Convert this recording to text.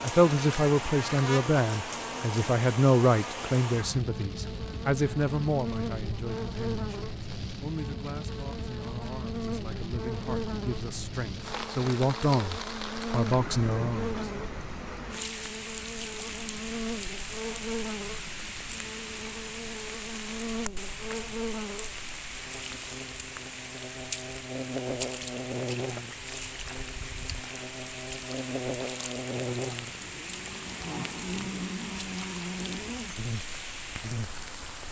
I felt as if I were placed under a ban, as if I had no right to claim their sympathies, as if never more might I enjoy companionship. Only the glass box in our arms is like a living heart that gives us strength. So we walked on, our box in our arms.